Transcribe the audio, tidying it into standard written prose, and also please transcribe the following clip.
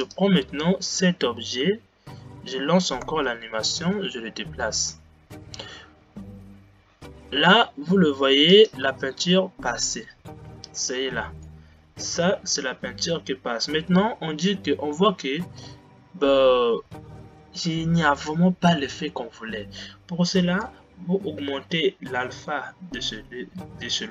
Je prends maintenant cet objet, je lance encore l'animation, je le déplace. Là, vous le voyez, la peinture passée. C'est là. Ça, c'est la peinture qui passe. Maintenant, on voit que il n'y a vraiment pas l'effet qu'on voulait. Pour cela, vous augmentez l'alpha de celui